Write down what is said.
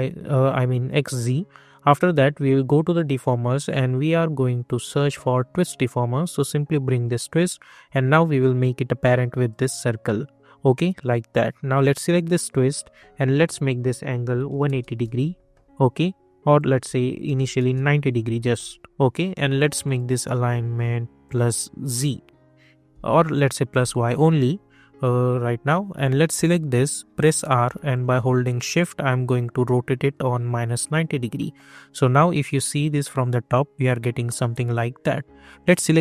XZ. After that, we will go to the deformers and we are going to search for twist deformer. So simply bring this twist and now we will make it apparent with this circle. Okay, like that. Now let's select this twist and let's make this angle 180 degree. Okay, or let's say initially 90 degree just. Okay, and let's make this alignment plus Z, or let's say plus Y only right now. And let's select this, press R, and by holding shift I'm going to rotate it on -90 degree. So now if you see this from the top, we are getting something like that. Let's select